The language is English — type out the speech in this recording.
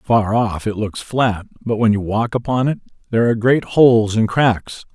Far off it looks flat, but when you walk upon it, there are great holes and cracks,